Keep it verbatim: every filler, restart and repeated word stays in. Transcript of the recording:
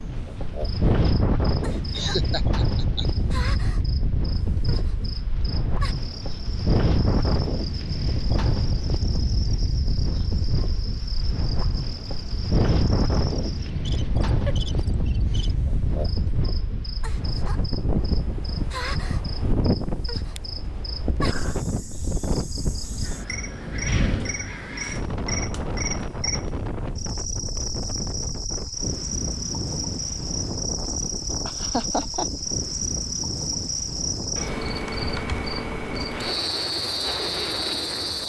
(no speech)